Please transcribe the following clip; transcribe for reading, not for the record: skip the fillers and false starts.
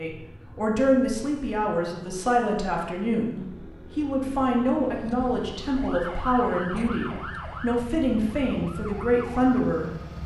or during the sleepy hours of the silent afternoon, he would find no acknowledged temple of power and beauty, no fitting fane for the great thunderer,